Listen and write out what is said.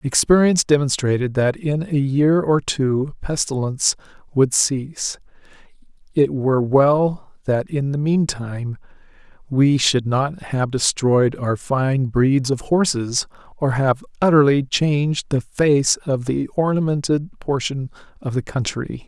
Experience demonstrated that in a year or two pestilence would cease. It were well that in the meantime we should not have destroyed our fine breeds of horses, or have utterly changed the face of the ornamented portion of the country.